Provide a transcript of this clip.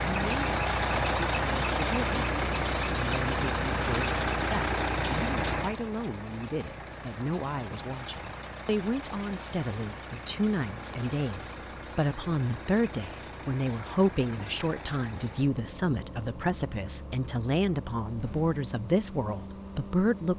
Quite alone when you did it, that no eye was watching. They went on steadily for 2 nights and days, but upon the 3rd day, when they were hoping in a short time to view the summit of the precipice and to land upon the borders of this world, the bird looked